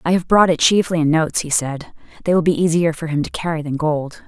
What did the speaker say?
"I have brought it chiefly in notes," he said. "They will be easier for him to carry than gold."